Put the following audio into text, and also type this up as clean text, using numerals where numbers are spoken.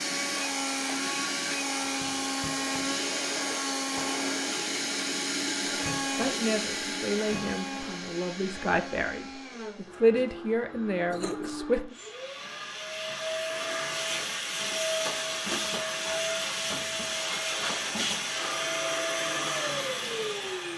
Right near they lay him on the lovely Sky Ferry. It flitted here and there with swift